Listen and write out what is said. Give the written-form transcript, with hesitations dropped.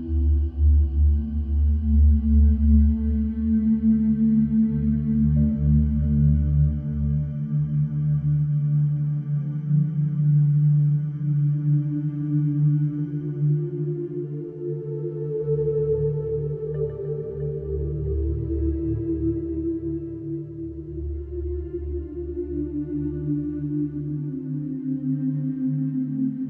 (no speech)